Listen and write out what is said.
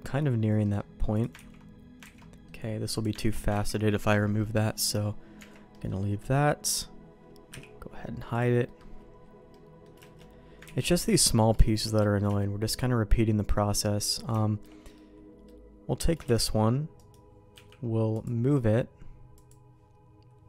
kind of nearing that point. Okay, this will be too faceted if I remove that, so I'm gonna leave that. Go ahead and hide it. It's just these small pieces that are annoying. We're just kind of repeating the process. We'll take this one, we'll move it,